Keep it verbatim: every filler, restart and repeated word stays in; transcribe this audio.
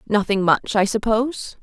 Nothing much, I suppose?